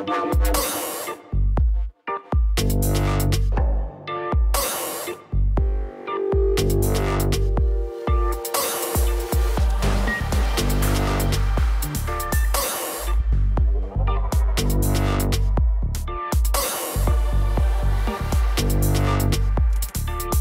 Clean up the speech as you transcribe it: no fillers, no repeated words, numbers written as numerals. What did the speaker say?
(no speech)